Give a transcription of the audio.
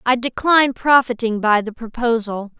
I decline profiting by the proposal.